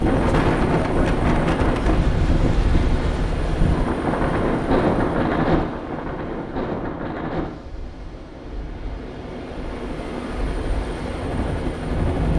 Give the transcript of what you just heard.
(no speech)